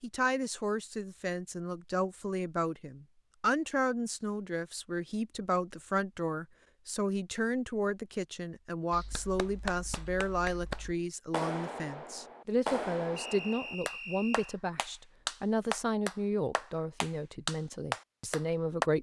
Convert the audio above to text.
He tied his horse to the fence and looked doubtfully about him. Untrodden snowdrifts were heaped about the front door, so he turned toward the kitchen and walked slowly past the bare lilac trees along the fence. The little fellows did not look one bit abashed. Another sign of New York, Dorothy noted mentally. It's the name of a great